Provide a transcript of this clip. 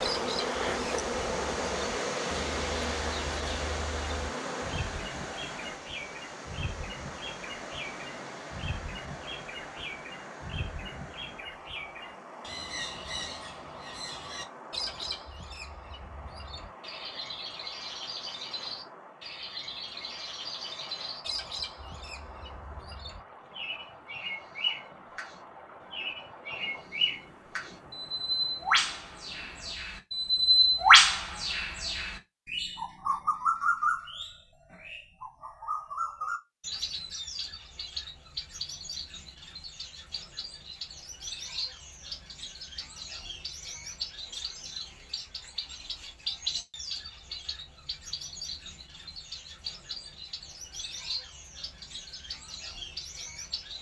(no speech)